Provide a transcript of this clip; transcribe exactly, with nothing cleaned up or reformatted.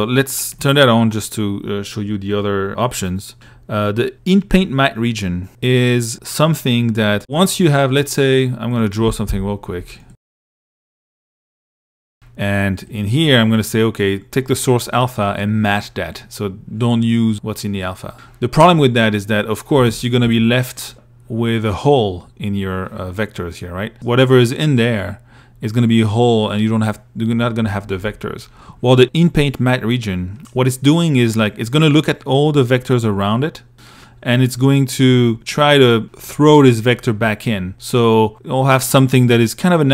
Let's turn that on just to uh, show you the other options. Uh, the in paint matte region is something that once you have, let's say, I'm going to draw something real quick. And in here, I'm going to say, okay, take the source alpha and match that. So don't use what's in the alpha. The problem with that is that, of course, you're going to be left with a hole in your uh, vectors here, right? Whatever is in there is going to be a hole, and you don't have, you're not going to have the vectors. While the in paint matte region, what it's doing is like, it's going to look at all the vectors around it, and it's going to try to throw this vector back in. So you'll have something that is kind of a